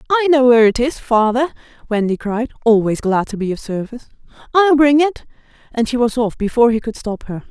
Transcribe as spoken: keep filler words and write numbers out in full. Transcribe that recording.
"I know where it is, father," Wendy cried, always glad to be of service. "I'll bring it," and she was off before he could stop her.